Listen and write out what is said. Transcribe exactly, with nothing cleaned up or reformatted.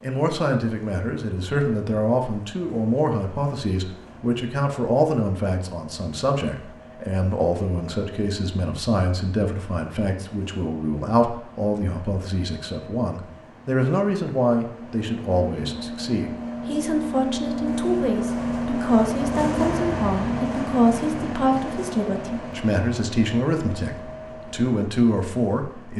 In more scientific matters, it is certain that there are often two or more hypotheses which account for all the known facts on some subject, and although in such cases men of science endeavor to find facts which will rule out all the hypotheses except one, there is no reason why they should always succeed. He is unfortunate in two ways, because he has done something wrong and because he is deprived of his liberty. Which matters is teaching arithmetic. Two and two are four